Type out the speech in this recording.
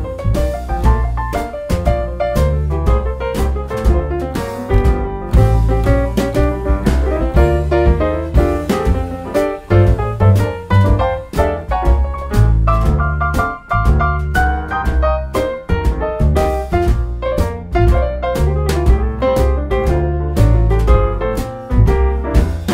(no speech)